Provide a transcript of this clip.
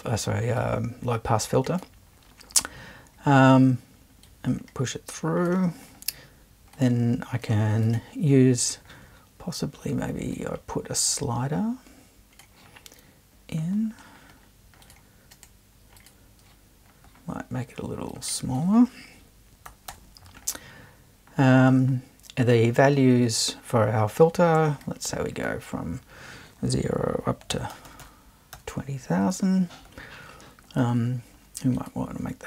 low pass filter, and push it through. Then I can use, possibly maybe I put a slider in, might make it a little smaller. The values for our filter, let's say we go from 0 up to 20,000. We might want to make